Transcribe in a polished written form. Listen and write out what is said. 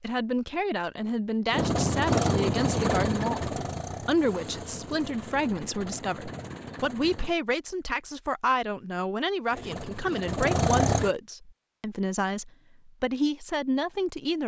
It had been carried out and had been dashed savagely against the garden wall, under which its splintered fragments were discovered. "What we pay rates and taxes for I don't know, when any ruffian can come in and break one's goods," in his eyes, but he said nothing to either